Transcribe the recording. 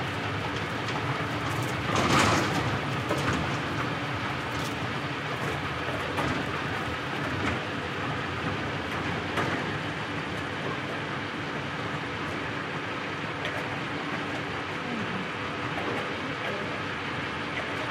(no speech)